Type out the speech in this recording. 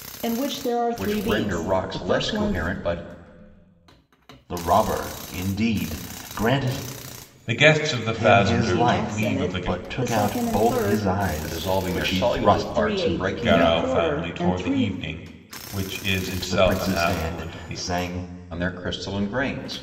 in which there are 3 beats. Which render rocks less coherent, but the robber, indeed, granted the guests of the Phasm life leave of the but took out both his eyes, dissolving their solid parts and breaking out family toward the evening, which is itself an aspect, sang on their crystalline grains.